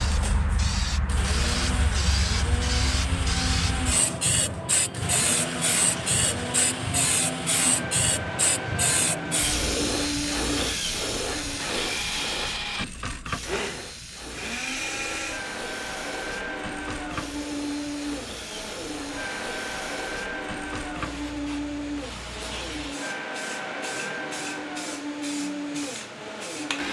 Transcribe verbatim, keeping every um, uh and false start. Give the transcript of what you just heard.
(no speech)